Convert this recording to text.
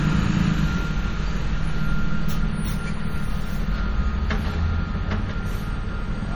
(no speech)